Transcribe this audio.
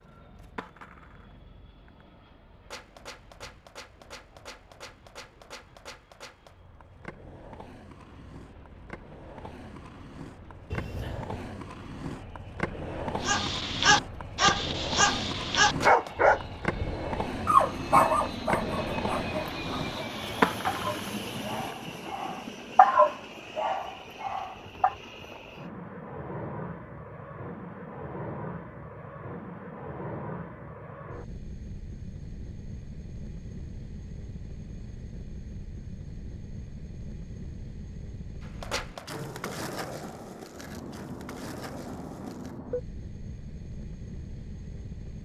(no speech)